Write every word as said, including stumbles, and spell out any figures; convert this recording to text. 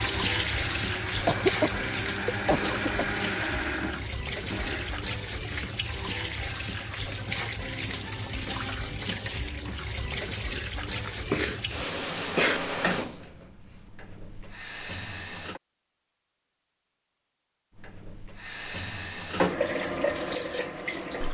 (no speech)